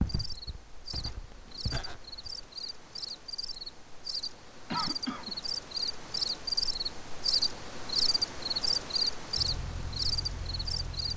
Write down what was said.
(no speech)